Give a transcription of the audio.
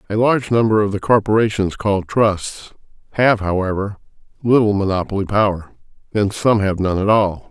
A large number of the corporations called trusts have, however, little monopoly power, and some have none at all.